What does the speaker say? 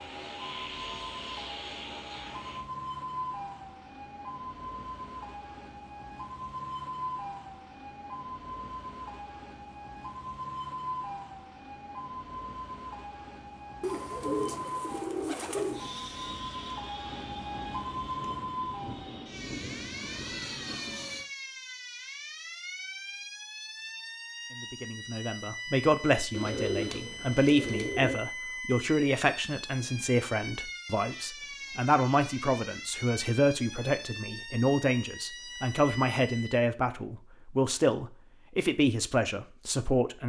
Beginning of November. May God bless you, my dear lady, and believe me, ever, your truly affectionate and sincere friend, Vibes, and that almighty Providence, who has hitherto protected me in all dangers, and covered my head in the day of battle, will still, if it be his pleasure, support and